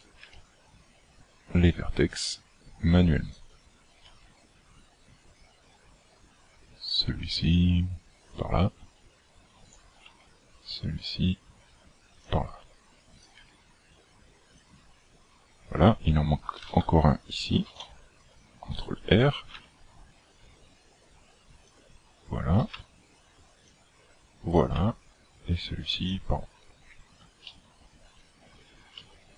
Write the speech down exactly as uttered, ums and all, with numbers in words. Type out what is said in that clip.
les vertex manuellement. Celui-ci par là, celui-ci par là. Voilà, il en manque encore un ici. contrôle R. Voilà. Voilà. Et celui-ci par là.